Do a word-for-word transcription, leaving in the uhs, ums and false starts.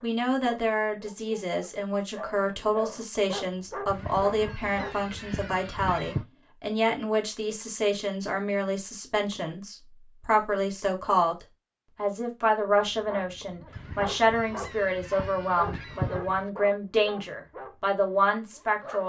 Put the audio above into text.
We know that there are diseases in which occur total cessations of all the apparent functions of vitality, and yet in which these cessations are merely suspensions, properly so called. As if by the rush of an ocean, my shuddering spirit is overwhelmed by the one grim danger, by the one spectral